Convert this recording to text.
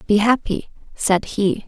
"Be happy," said he.